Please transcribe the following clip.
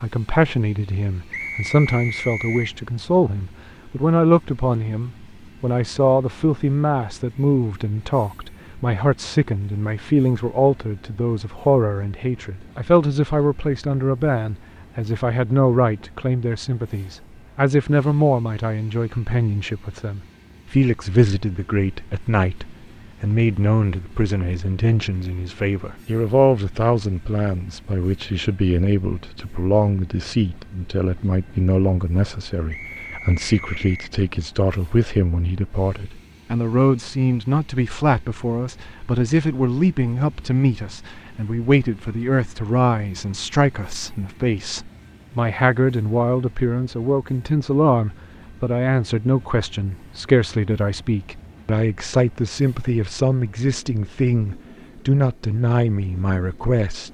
I compassionated him, and sometimes felt a wish to console him, but when I looked upon him, when I saw the filthy mass that moved and talked, my heart sickened, and my feelings were altered to those of horror and hatred. I felt as if I were placed under a ban, as if I had no right to claim their sympathies, as if never more might I enjoy companionship with them. Felix visited the grate at night, and made known to the prisoner his intentions in his favor. He revolved 1,000 plans by which he should be enabled to prolong the deceit until it might be no longer necessary, and secretly to take his daughter with him when he departed. And the road seemed not to be flat before us, but as if it were leaping up to meet us, and we waited for the earth to rise and strike us in the face. My haggard and wild appearance awoke intense alarm, but I answered no question, scarcely did I speak. I excite the sympathy of some existing thing. Do not deny me my request.